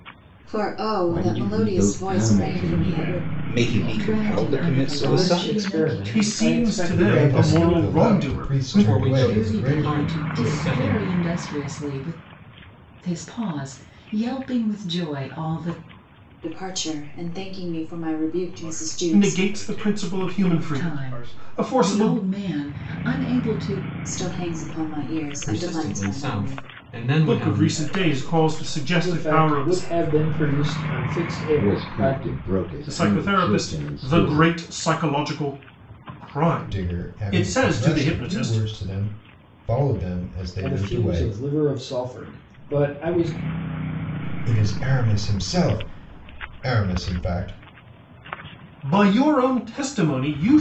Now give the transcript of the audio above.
For that melodious voice rang. Making me compelled to commit suicide? He seems today a moral wrongdoer. Before we choose to depart, very industriously, with his paws, yelping with joy all the departure, and thanking me for my rebuke to Mrs. Jukes. Negates the principle of human freedom. A forcible... The old man, unable to... still hangs upon my ears, underlines my memory. And then Book of Recent Days calls the suggestive power of... would have been produced on fixed air. The psychotherapist, the great psychological crime. It says to the hypnotist... words to them, followed them as they moved away. And a of liver of sulfur. But I was... It is Aramis himself. Aramis, in fact. By your own testimony, you